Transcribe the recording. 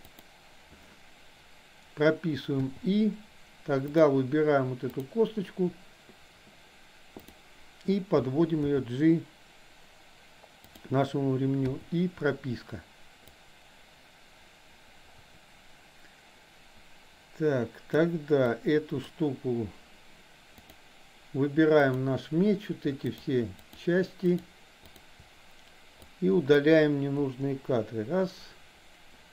прописываем И, тогда выбираем вот эту косточку и подводим ее G к нашему ремню и прописка. Так, тогда эту штуку выбираем наш меч, вот эти все части и удаляем ненужные кадры. Раз.